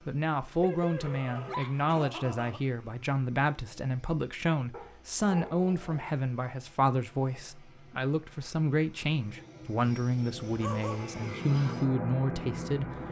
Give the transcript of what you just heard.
But now full grown to man, acknowledged as I hear by John the Baptist and in public shown, Son owned from heaven by his Father's voice, I looked for some great change, wandering this woody maze, and human food nor tasted